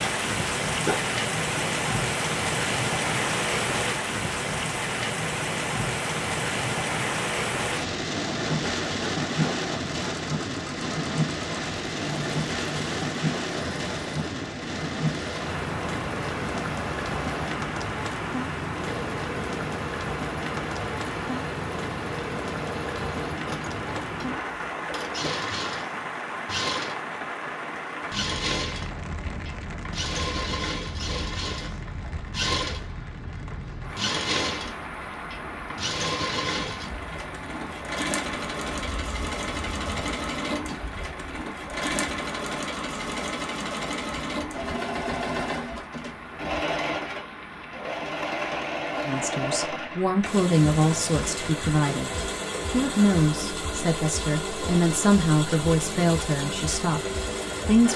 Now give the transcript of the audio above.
Warm clothing of all sorts to be provided. Who knows, said Esther, and then somehow her voice failed her and she stopped. Things